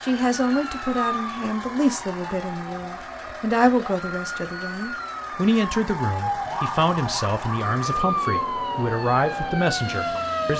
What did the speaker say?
She has only to put out her hand the least little bit in the world, and I will go the rest of the way." When he entered the room, he found himself in the arms of Humphrey, who had arrived with the messenger.